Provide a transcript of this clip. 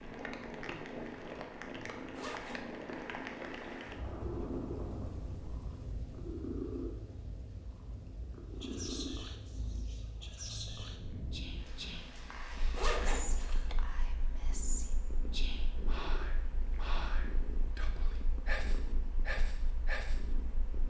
(no speech)